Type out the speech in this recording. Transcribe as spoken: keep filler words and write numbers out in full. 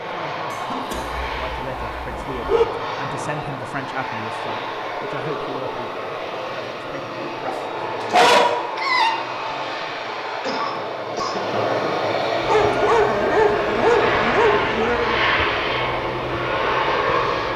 Write a letter to Prince Leopold and to send him the French admiral's flag, which I hope you will approve.